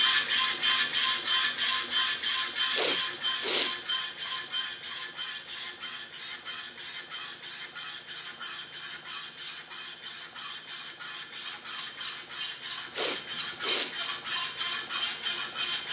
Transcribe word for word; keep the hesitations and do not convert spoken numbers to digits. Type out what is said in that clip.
(no speech)